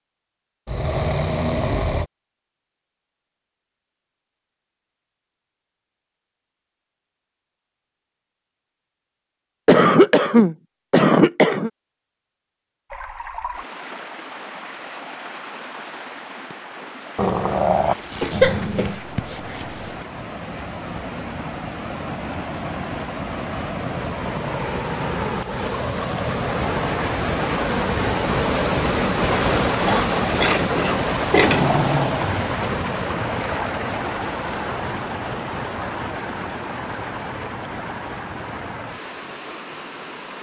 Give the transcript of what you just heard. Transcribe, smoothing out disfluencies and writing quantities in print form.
(no speech)